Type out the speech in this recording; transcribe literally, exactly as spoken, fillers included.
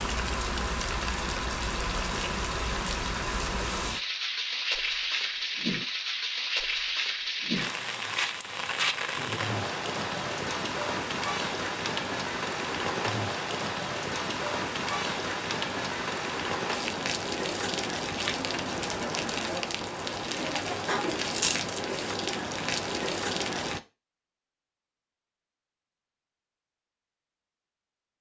(no speech)